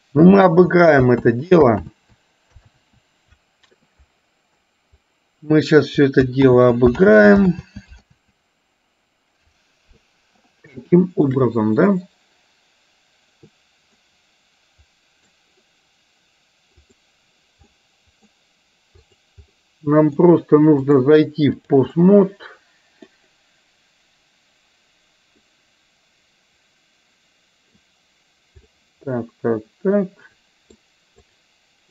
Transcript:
Но мы обыграем это дело. Мы сейчас все это дело обыграем. Таким образом, да? Нам просто нужно зайти в постмод. Так.